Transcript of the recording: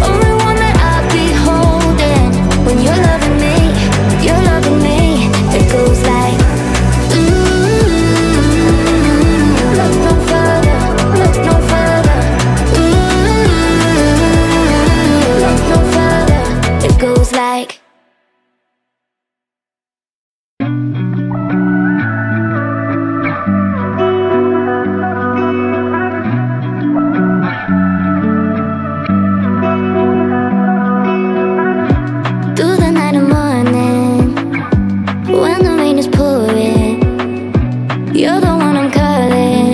only one that I'll be holding. When you're loving me, it goes like look no further, look no further. Look no further. It goes like